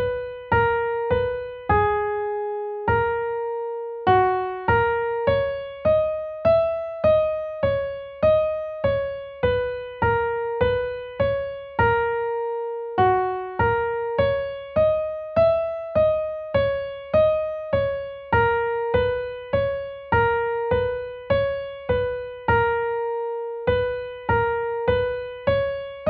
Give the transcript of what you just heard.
(no speech)